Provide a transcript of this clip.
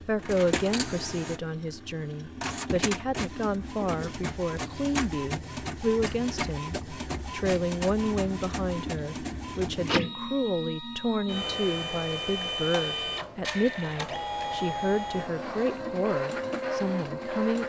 Ferko again proceeded on his journey, but he hadn't gone far before a queen bee flew against him, trailing one wing behind her, which had been cruelly torn in two by a big bird. At midnight she heard to her great horror some one coming